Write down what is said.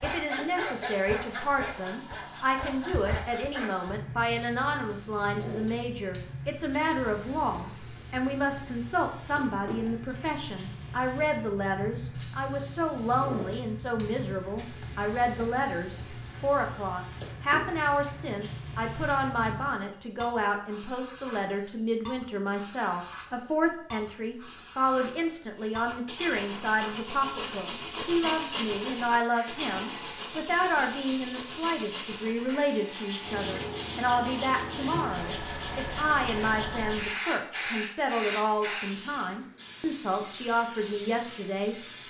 If it is necessary to part them, I can do it at any moment by an anonymous line to the major. It's a matter of law, and we must consult somebody in the profession." I read the letters. I was so lonely and so miserable. I read the letters. 4:00. Half an hour since I put on my bonnet to go out and post the letter to Midwinter myself. A fourth entry followed instantly on the cheering side of the pocketbook. "He loves me, and I love him, without our being in the slightest degree related to each other, and I'll be back to-morrow. If I and my friend the clerk can settle it all in time. Insults she offered me yesterday